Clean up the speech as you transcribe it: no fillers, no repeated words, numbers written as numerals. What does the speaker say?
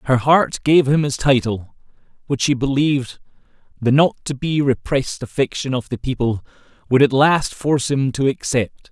Her heart gave him his title, which she believed the not-to-be-repressed affection of the people would at last force him to accept.